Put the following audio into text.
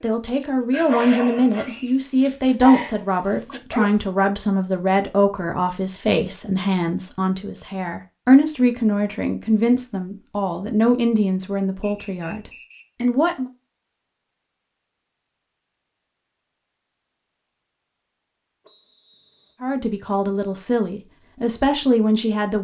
"They'll take our real ones in a minute. You see if they don't," said Robert, trying to rub some of the red ochre off his face and hands onto his hair. Earnest reconnoitering convinced them all that no Indians were in the poultry yard. And what hard to be called a little silly, especially when she had the